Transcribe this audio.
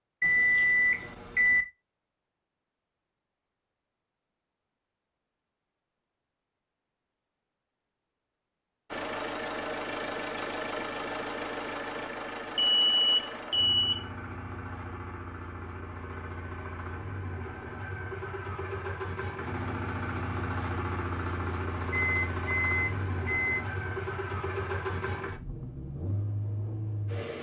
(no speech)